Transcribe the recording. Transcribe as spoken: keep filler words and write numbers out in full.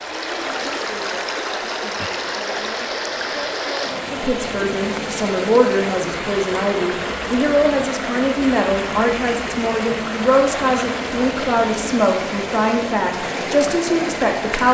In Pittsburgh, summer border has its poison ivy, the willow has its carnaby meadow, art has its morgan, the rose has its blue cloud of smoke from frying fat. Just as you expect, the